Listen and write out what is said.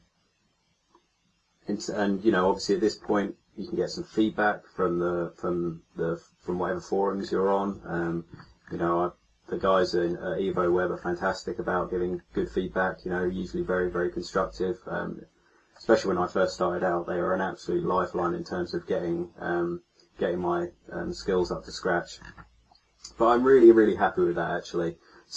And you know, obviously at this point you can get some feedback from whatever forums you're on. You know, the guys at EvoWeb are fantastic about giving good feedback. You know, usually very, very constructive. Especially when I first started out, they were an absolute lifeline in terms of getting my skills up to scratch. But I'm really, really happy with that actually.